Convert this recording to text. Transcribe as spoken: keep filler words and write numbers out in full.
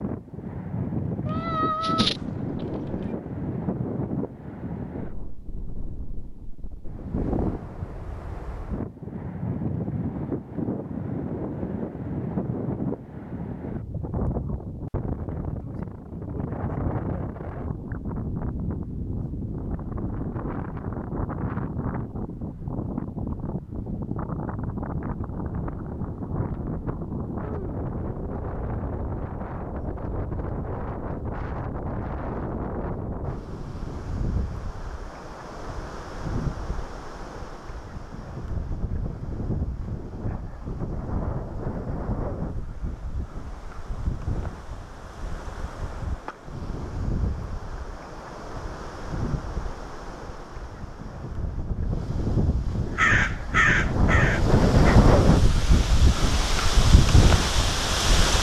(no speech)